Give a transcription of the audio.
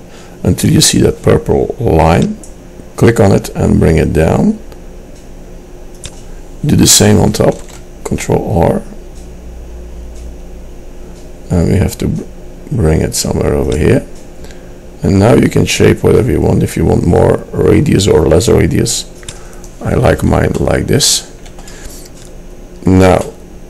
until you see that purple line. Click on it and bring it down. Do the same on top, Control R. And we have to bring it somewhere over here. And now you can shape whatever you want. If you want more radius or less radius, I like mine like this. Now